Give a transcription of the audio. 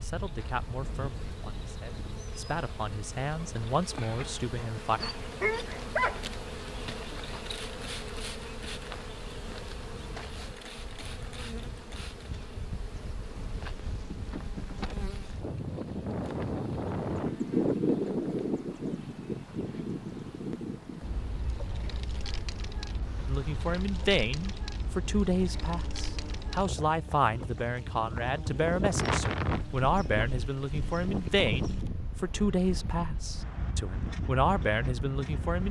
settled the cap more firmly upon his head, spat upon his hands, and once more, stooping in the fire. Looking for him in vain for 2 days past. How shall I find the Baron Conrad to bear a message to him, when our Baron has been looking for him in vain for 2 days past? When our Baron has been looking for him in